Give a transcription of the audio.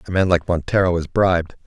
A man like Montero was bribed.